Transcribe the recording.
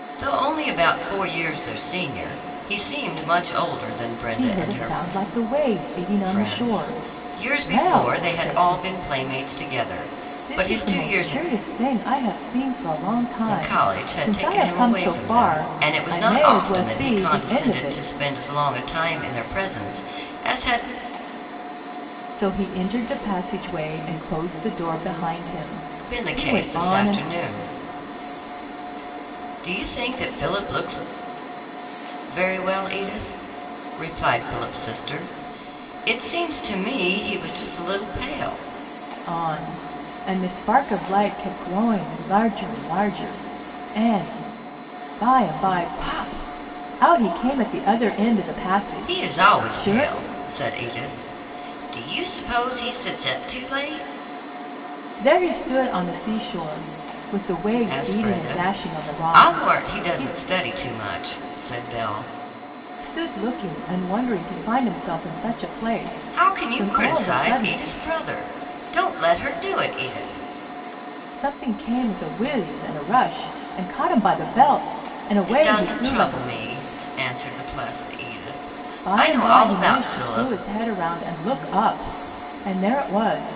Though only about 4 years their senior, he seemed much older than Brenda and her sounds like the waves beating on the shore. Years before, they had all been playmates together. But his 2 years in college had taken him away from them, and it was not often that he condescended to spend as long a time in their presence as had... So he entered the passageway and closed the door behind him. Been the case this afternoon. Do you think that Philip looks very well, Edith? Replied Philip's sister. It seems to me he was just a little pale. And the spark of light kept growing larger and larger. And by and by, pop! Out he came at the other end of the passage. He is always pale, said Edith. Do you suppose he sits up too late? There he stood on the seashore, with the waves beating and dashing on the rocks. I'll warrant he doesn't study too much, said Belle. Stood looking and wondering to find himself in such a place. How can you criticize Edith's brother? Don't let her do it, Edith. Something came with a whiz and a rush, and caught him by the belt, and away he flew. It doesn't trouble me, answered the placid Edith. I know all about Philip. He managed to screw his head around and look up, and there it was.